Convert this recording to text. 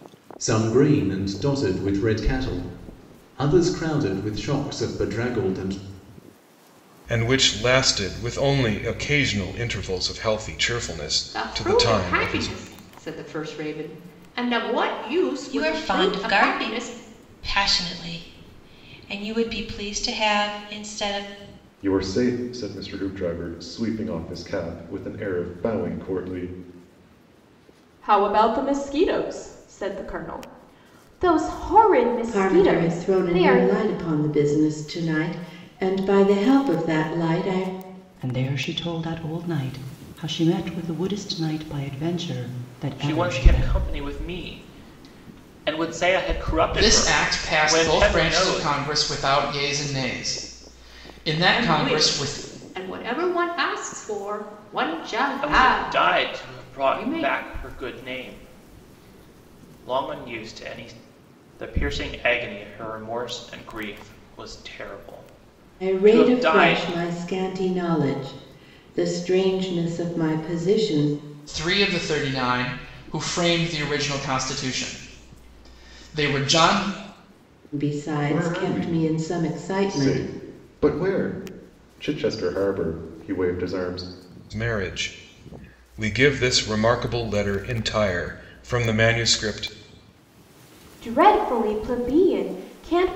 some green and dotted with red cattle, others crowded with shocks of bedraggled and which lasted with only occasional intervals of healthy cheerfulness to the time of his... said the first raven. And of what use? You are fond of gardening passionately, and you would be pleased to have instead of... You are safe, said Mr. Hoopdriver, sweeping off his cap with an air of bowing courtly. How about the mosquitoes? Said the Colonel. Those horrid mosquitoes! Parmenter has thrown a new light upon the business tonight, and by the help of that light And there she told that old knight how she met with the woodest knight by adventure that she once kept company with me, and would say I had corrupted this her. Act passed both branches of Congress without yeas and nays. In that Congress and whatever one asks for, one shall have. I would have died to have brought back her good name. Long unused to the piercing agony of her remorse and grief was terrible. I rate afresh my scanty knowledge, the strangeness of my position. 3 of the 39 who framed the original Constitution. They were John... Besides, kept me in some excitement. See, but where? Chichester Harbor, he waved his arms. Marriage. We give this remarkable letter entire from the manuscript. Dreadfully plebeian. Can't